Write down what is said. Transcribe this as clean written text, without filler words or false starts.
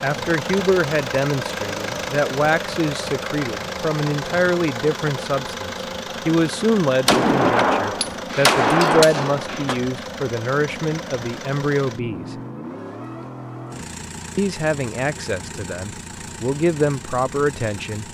After Huber had demonstrated that wax is secreted from an entirely different substance, he was soon led to conjecture that the bee bread must be used for the nourishment of the embryo bees. Bees having access to them will give them proper attention